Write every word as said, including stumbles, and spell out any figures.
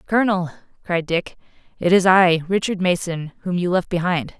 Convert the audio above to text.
"Colonel," cried Dick, "it is I, Richard Mason, whom you left behind."